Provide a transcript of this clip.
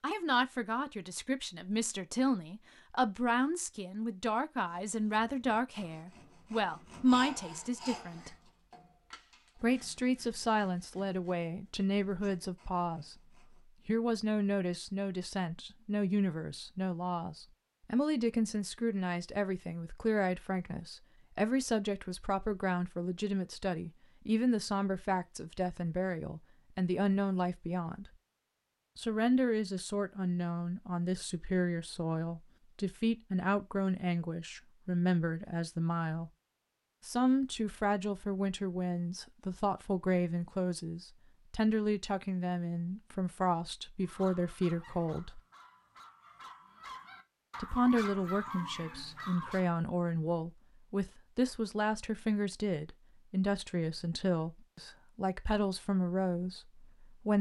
I have not forgot your description of Mr. Tilney, a brown skin with dark eyes and rather dark hair. Well, my taste is different. Great streets of silence led away to neighborhoods of pause. Here was no notice, no dissent, no universe, no laws. Emily Dickinson scrutinized everything with clear-eyed frankness. Every subject was proper ground for legitimate study, even the somber facts of death and burial, and the unknown life beyond. Surrender is a sort unknown on this superior soil, defeat an outgrown anguish, remembered as the mile. Some too fragile for winter winds, the thoughtful grave encloses, tenderly tucking them in from frost before their feet are cold. To ponder little workmanships in crayon or in wool, with "this was last her fingers did," industrious until, like petals from a rose,